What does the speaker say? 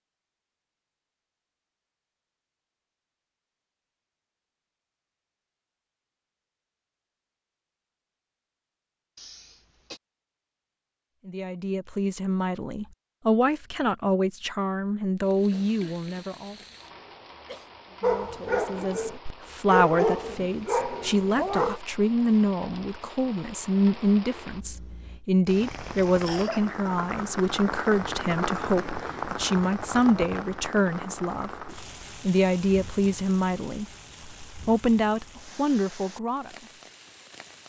The idea pleased him mightily. A wife cannot always charm, and though you will never alter mortals is as flower that fades. She left off treating the gnome with coldness and indifference. Indeed, there was a look in her eyes which encouraged him to hope that she might some day return his love. And the idea pleased him mightily. Opened out a wonderful grotto.